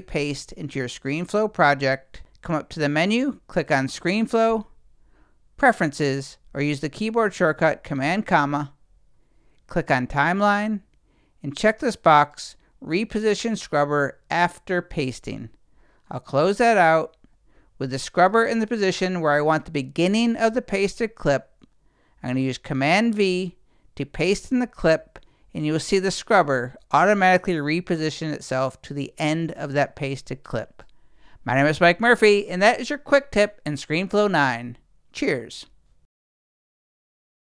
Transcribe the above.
paste into your ScreenFlow project. Come up to the menu, click on ScreenFlow, Preferences, or use the keyboard shortcut Command, click on Timeline, and check this box, Reposition Scrubber after pasting. I'll close that out. With the scrubber in the position where I want the beginning of the pasted clip, I'm going to use Command V to paste in the clip, and you will see the scrubber automatically reposition itself to the end of that pasted clip. My name is Mike Murphy, and that is your quick tip in ScreenFlow 9. Cheers!